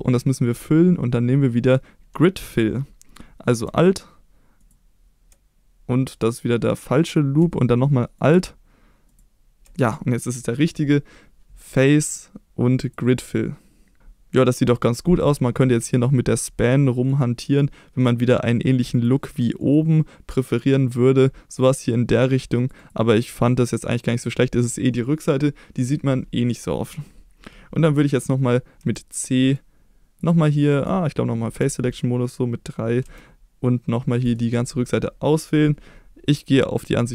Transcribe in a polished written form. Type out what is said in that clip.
und das müssen wir füllen und dann nehmen wir wieder Grid Fill. Also Alt und das ist wieder der falsche Loop und dann nochmal Alt. Ja, und jetzt ist es der richtige Face und Grid Fill. Ja, das sieht doch ganz gut aus. Man könnte jetzt hier noch mit der Span rumhantieren, wenn man wieder einen ähnlichen Look wie oben präferieren würde. Sowas hier in der Richtung. Aber ich fand das jetzt eigentlich gar nicht so schlecht. Es ist eh die Rückseite, die sieht man eh nicht so oft. Und dann würde ich jetzt nochmal mit C, nochmal hier, ich glaube nochmal Face Selection Modus so mit 3 und nochmal hier die ganze Rückseite auswählen. Ich gehe auf die Ansicht